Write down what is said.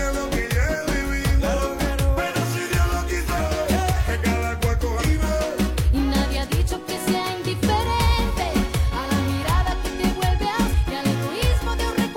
(no speech)